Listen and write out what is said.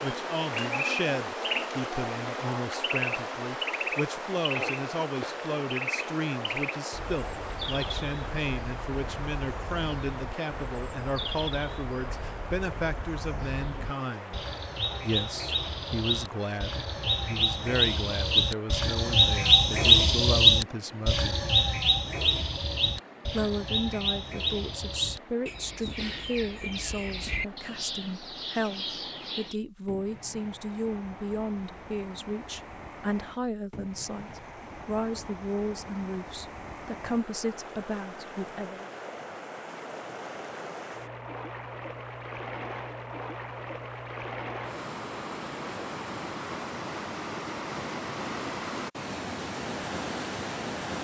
which almonds shed, he put in almost frantically, which flows and has always flowed in streams, which is spilt like champagne, and for which men are crowned in the capital and are called afterwards benefactors of mankind. Yes, he was glad. He was very glad that there was no one there, that he was alone with his mother. Lower than dive the thoughts of spirit-stricken fear in souls forecasting hell. The deep void seems to yawn beyond fear's reach, and higher than sight rise the walls and roofs that compass it about with ever.